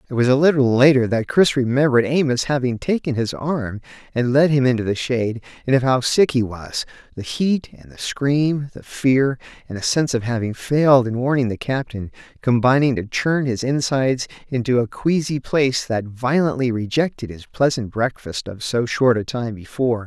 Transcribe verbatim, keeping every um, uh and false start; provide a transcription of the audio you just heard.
It was a little later that Chris remembered Amos having taken his arm and led him into the shade, and of how sick he was. The heat and the scream, the fear, and a sense of having failed in warning the captain, combining to churn his insides into a queasy place that violently rejected his pleasant breakfast of so short a time before.